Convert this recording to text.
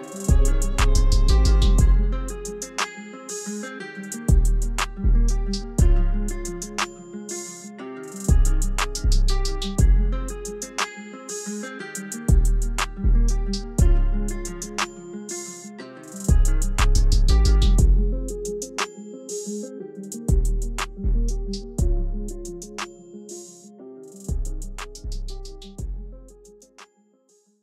(no speech)